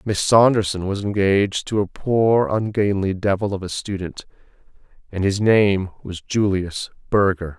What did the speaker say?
Miss Saunderson was engaged to a poor, ungainly devil of a student, and his name was Julius Burger.